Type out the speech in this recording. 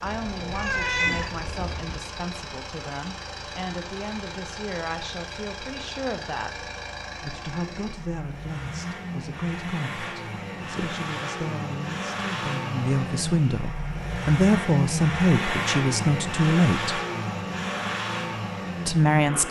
I only wanted to make myself indispensable to them, and at the end of this year I shall feel pretty sure of that. But to have got there at last was a great comfort, especially as there are lights still burning in the office window, and therefore some hope that she was not too late. To Marianne's